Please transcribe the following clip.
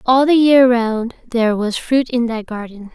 All the year round, there was fruit in that garden.